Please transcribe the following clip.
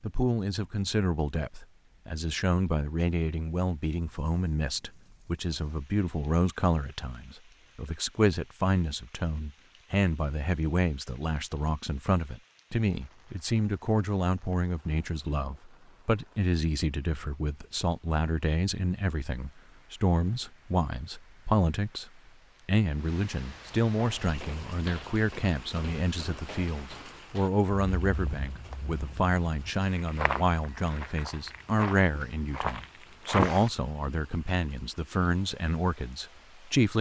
The pool is of considerable depth, as is shown by the radiating well-beating foam and mist, which is of a beautiful rose color at times, of exquisite fineness of tone, and by the heavy waves that lash the rocks in front of it. To me, it seemed a cordial outpouring of nature's love, but it is easy to differ with salt latter days in everything: storms, wives, politics, and religion. Still more striking are their queer camps on the edges of the fields, or over on the riverbank, with the firelight shining on their wild, jolly faces, are rare in Utah. So also are their companions, the ferns and orchids, chiefly